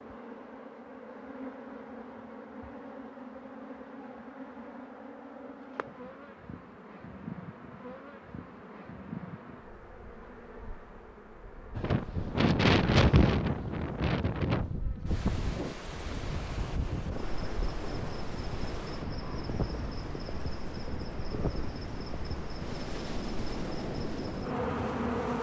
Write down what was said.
(no speech)